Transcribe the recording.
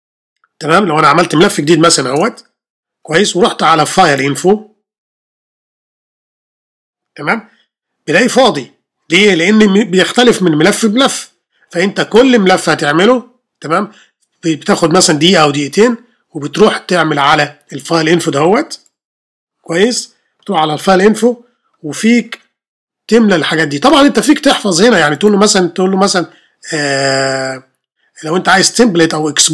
تمام. لو انا عملت ملف جديد مثلا اهوت كويس ورحت على فايل انفو، تمام، بلاقي فاضي. ليه؟ لان بيختلف من ملف لملف، فانت كل ملف هتعمله تمام بتاخد مثلا دقيقه او دقيقتين، وبتروح تعمل على الفايل انفو دهوت كويس، بتروح على الفايل انفو وفيك تملى الحاجات دي. طبعا انت فيك تحفظ هنا، يعني تقول له مثلا لو انت عايز تمبلت او